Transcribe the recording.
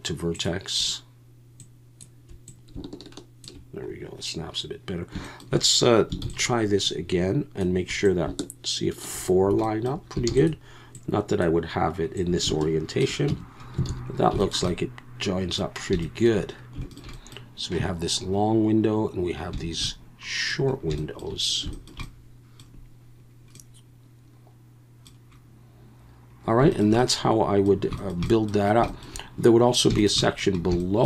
to vertex. There we go. It snaps a bit better. Let's try this again and make sure that, see if 4 line up pretty good. Not that I would have it in this orientation, but that looks like it joins up pretty good. So we have this long window and we have these short windows. All right, and that's how I would build that up. There would also be a section below